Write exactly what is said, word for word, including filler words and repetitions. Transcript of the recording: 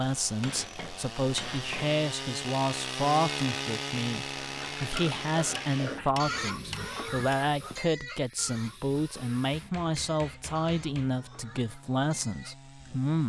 lessons. Suppose he shares his lost fortunes with me. If he has any fortunes, so that I could get some boots and make myself tidy enough to give lessons. Hmm.